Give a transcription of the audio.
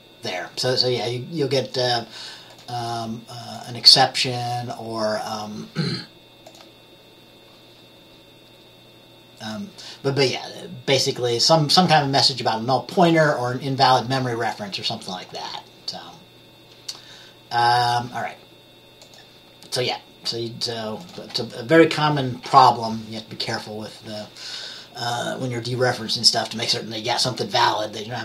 there. So yeah, you'll get an exception or but yeah, basically some kind of message about a null pointer or an invalid memory reference or something like that. So all right. So yeah, so it's a very common problem. You have to be careful with when you're dereferencing stuff to make certain that you got something valid that you're not